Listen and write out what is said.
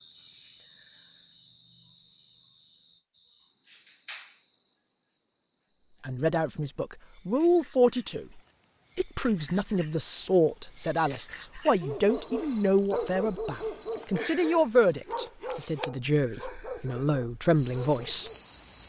and read out from his book. Rule 42. It proves nothing of the sort, said Alice. Why, you don't even know what they're about. Consider your verdict, he said to the jury, in a low, trembling voice.